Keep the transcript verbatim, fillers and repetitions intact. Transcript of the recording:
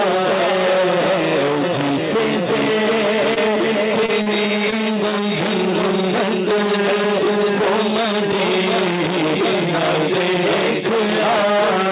(no speech)